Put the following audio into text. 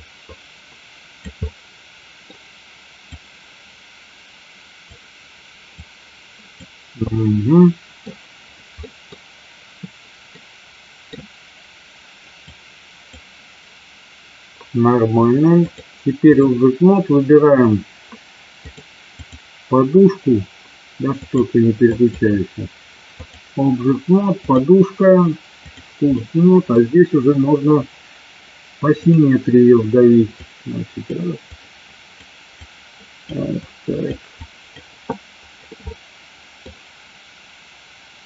Нормально. Теперь в жмот выбираем подушку. Да что-то не переключается. Object Mode, подушка, Tools Mode, а здесь уже можно по симметрии вдавить. Значит, раз. Так.